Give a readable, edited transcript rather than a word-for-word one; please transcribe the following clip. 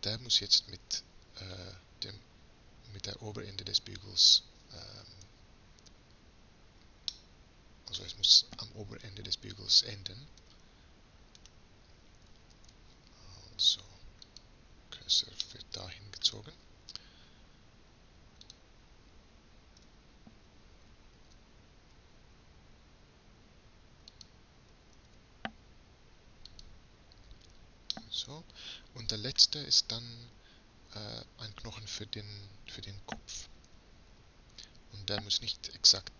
der muss jetzt mit der Oberende des Bügels, also es muss am Oberende des Bügels enden. Also Cursor wird dahin gezogen. So, und der letzte ist dann ein Knochen für den Kopf. Und der muss nicht exakt